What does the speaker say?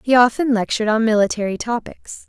He often lectured on military topics.